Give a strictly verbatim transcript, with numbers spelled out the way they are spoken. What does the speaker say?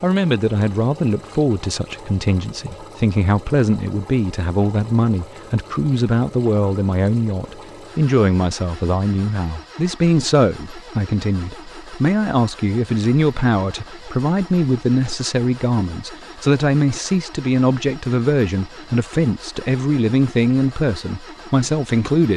I remembered that I had rather looked forward to such a contingency, thinking how pleasant it would be to have all that money and cruise about the world in my own yacht, enjoying myself as I knew how. This being so, I continued, may I ask you if it is in your power to provide me with the necessary garments, so that I may cease to be an object of aversion and offence to every living thing and person, myself included?